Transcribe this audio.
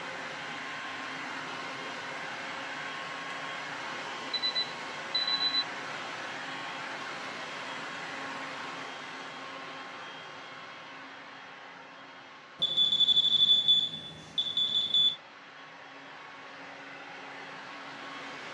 (no speech)